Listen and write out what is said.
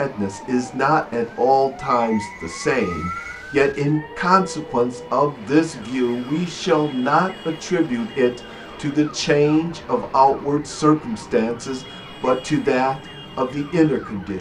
sadness is not at all times the same, yet in consequence of this view we shall not attribute it to the change of outward circumstances, but to that of the inner condition.